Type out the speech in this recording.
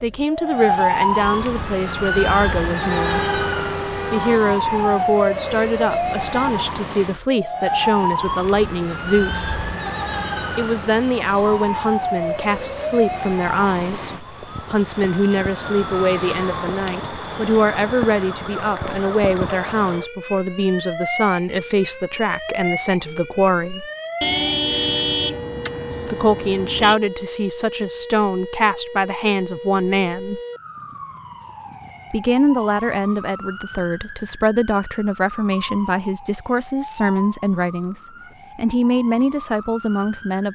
They came to the river and down to the place where the Argo was moored. The heroes who were aboard started up, astonished to see the fleece that shone as with the lightning of Zeus. It was then the hour when huntsmen cast sleep from their eyes, huntsmen who never sleep away the end of the night, but who are ever ready to be up and away with their hounds before the beams of the sun efface the track and the scent of the quarry. The Colchians shouted to see such a stone cast by the hands of one man. Began in the latter end of Edward III to spread the doctrine of Reformation by his discourses, sermons, and writings, and he made many disciples amongst men of